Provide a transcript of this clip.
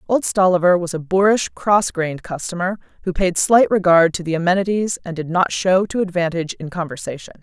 Old Stolliver was a boorish, cross-grained customer who paid slight regard to the amenities and did not show to advantage in conversation.